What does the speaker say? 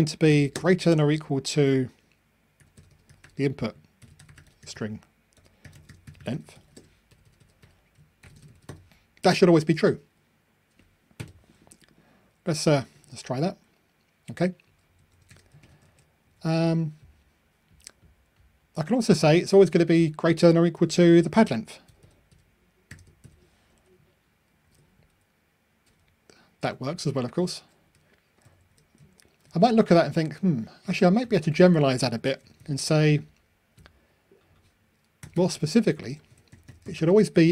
to be greater than or equal to the input string length. That should always be true. Let's try that. Okay. I can also say it's always going to be greater than or equal to the pad length. That works as well, of course. I might look at that and think, actually I might be able to generalize that a bit and say, more specifically, it should always be